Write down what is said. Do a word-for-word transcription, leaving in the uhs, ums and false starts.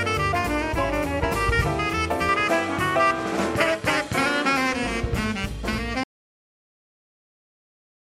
(no speech)